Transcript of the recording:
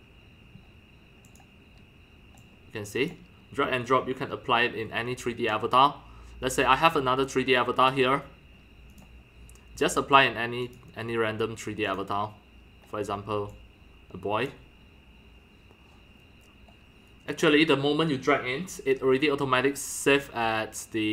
You can see, drag and drop, you can apply it in any 3D avatar. Let's say I have another 3D avatar here. Just apply in any random 3D avatar. For example, a boy. Actually, the moment you drag in, it already automatically saves at the